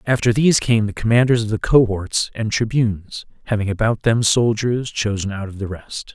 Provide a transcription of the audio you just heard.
After these came the commanders of the cohorts and tribunes, having about them soldiers chosen out of the rest.